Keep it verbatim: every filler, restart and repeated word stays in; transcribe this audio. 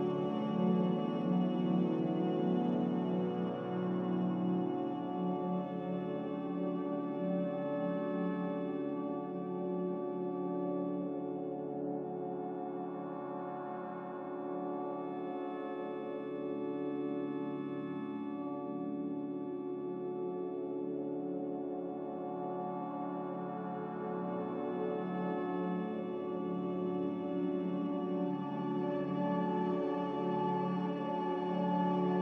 (no speech)